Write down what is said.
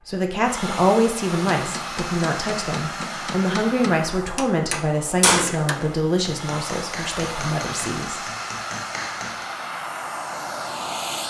So the cats could always see the mice, but could not touch them, and the hungry mice were tormented by the sight and smell of the delicious morsels which they could never seize.